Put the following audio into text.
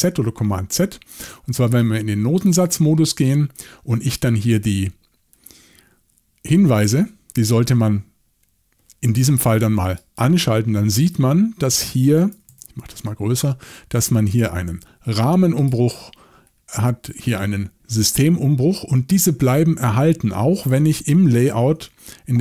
Z oder Command Z. Und zwar, wenn wir in den Notensatzmodus gehen und ich dann hier die Hinweise, die sollte man in diesem Fall dann mal anschalten. Dann sieht man, dass hier, ich mache das mal größer, dass man hier einen Rahmenumbruch hat, hier einen Systemumbruch und diese bleiben erhalten, auch wenn ich im Layout in